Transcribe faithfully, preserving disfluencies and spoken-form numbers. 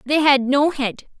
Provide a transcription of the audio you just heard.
They had no head.